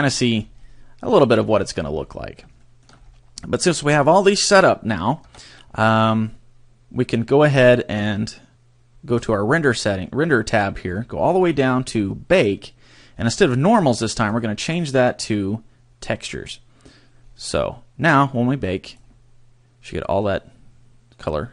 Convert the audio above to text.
of see a little bit of what it's going to look like. But since we have all these set up now, we can go ahead and go to our render tab here, go all the way down to bake, and instead of normals this time, we're going to change that to textures. So now when we bake, you should get all that color